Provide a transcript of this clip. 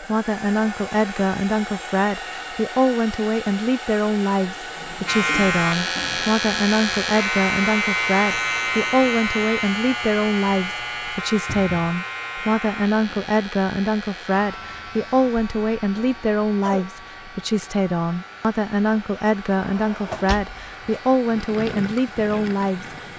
Mother and Uncle Edgar and Uncle Fred, they all went away and lived their own lives, but she stayed on. Mother and Uncle Edgar and Uncle Fred, they all went away and lived their own lives, but she stayed on. Mother and Uncle Edgar and Uncle Fred, they all went away and lived their own lives, but she stayed on. Mother and Uncle Edgar and Uncle Fred, they all went away and lived their own lives,